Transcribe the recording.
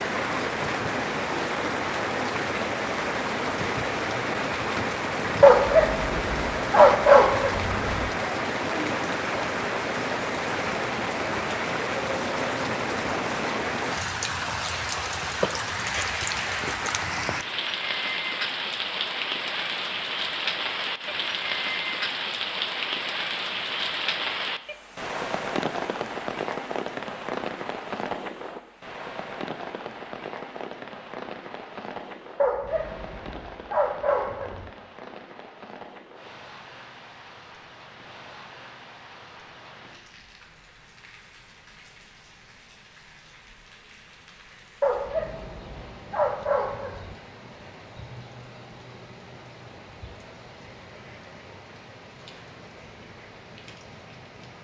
(no speech)